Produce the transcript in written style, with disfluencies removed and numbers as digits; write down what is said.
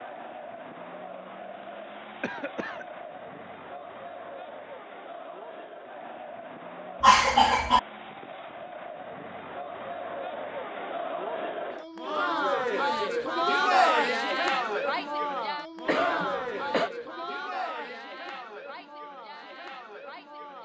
(no speech)